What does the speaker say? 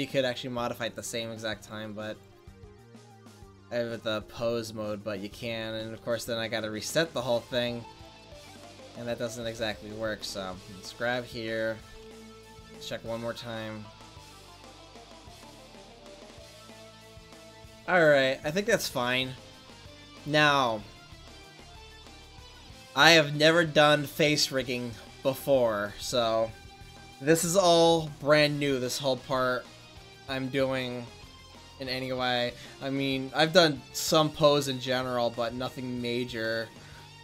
You could actually modify at the same exact time, but with the pose mode, but you can, and of course then I gotta reset the whole thing, and that doesn't exactly work, so let's grab here, check one more time. Alright, I think that's fine. Now, I have never done face rigging before, so this is all brand new, this whole part I'm doing in any way. I mean, I've done some pose in general, but nothing major.